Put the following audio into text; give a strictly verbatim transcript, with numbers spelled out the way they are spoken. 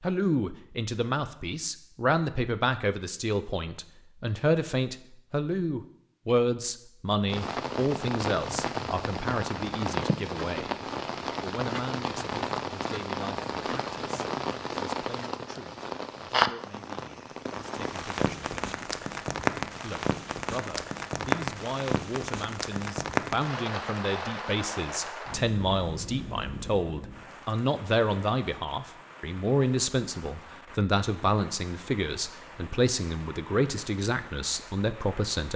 halloo into the mouthpiece, ran the paper back over the steel point, and heard a faint halloo. Words, money, all things else are comparatively easy to give away. But when a man makes a life of his daily life in practice, it is plain that the truth, whatever it may be, is taken possession. Look, brother, these wild water mountains, bounding from their deep bases, ten miles deep I am told, are not there on thy behalf, more indispensable than that of balancing the figures and placing them with the greatest exactness on their proper centre